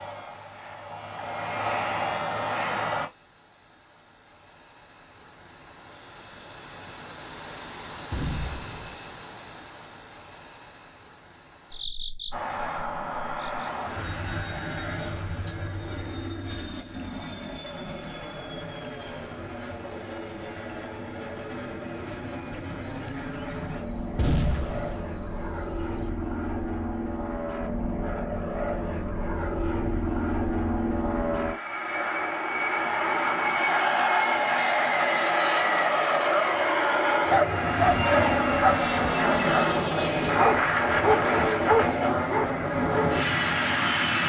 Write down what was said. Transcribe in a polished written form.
(no speech)